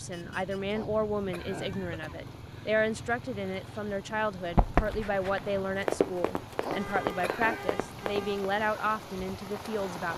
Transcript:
person, either man or woman, is ignorant of it. They are instructed in it from their childhood, partly by what they learn at school, and partly by practice, they being let out often into the fields about